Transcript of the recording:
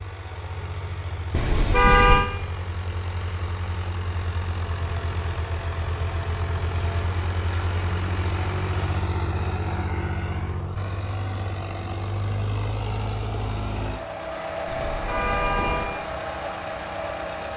(no speech)